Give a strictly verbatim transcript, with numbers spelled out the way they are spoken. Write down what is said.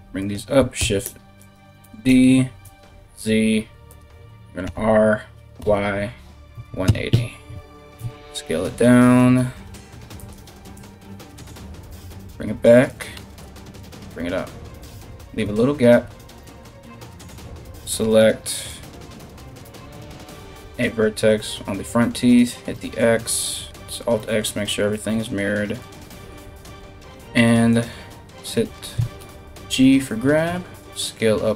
bring these up, Shift D, Z, we're gonna R, Y, one eighty. Scale it down, bring it back, bring it up, leave a little gap, select a vertex on the front teeth, hit the X, it's Alt X, make sure everything is mirrored, and hit G for grab, scale up